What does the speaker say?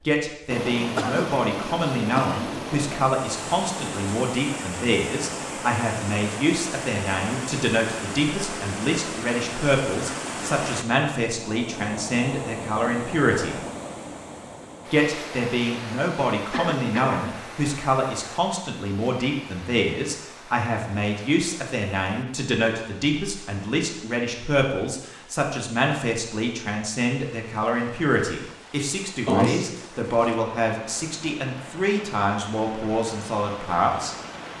Yet, there being no body commonly known whose colour is constantly more deep than theirs, I have made use of their name to denote the deepest and least reddish purples, such as manifestly transcend their colour in purity. Yet, there being no body commonly known whose colour is constantly more deep than theirs, I have made use of their name to denote the deepest and least reddish purples, such as manifestly transcend their colour in purity. If 6 degrees, the body will have 60 and 3 times more pores and solid parts.